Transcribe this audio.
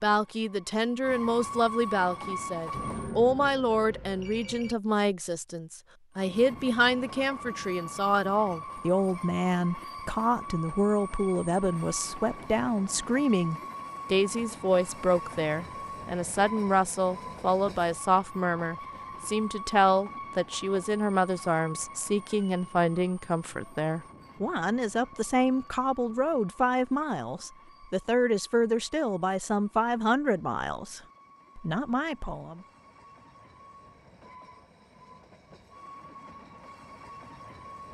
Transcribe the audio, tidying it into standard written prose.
Balki, the tender and most lovely Balki, said, "O my lord and regent of my existence, I hid behind the camphor tree and saw it all." The old man, caught in the whirlpool of ebon, was swept down, screaming. Daisy's voice broke there, and a sudden rustle, followed by a soft murmur, seemed to tell that she was in her mother's arms, seeking and finding comfort there. "One is up the same cobbled road 5 miles. The third is further still by some 500 miles. Not my poem."